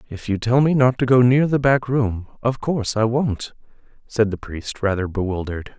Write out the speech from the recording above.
"If you tell me not to go near the back room, of course I won't," said the priest, rather bewildered.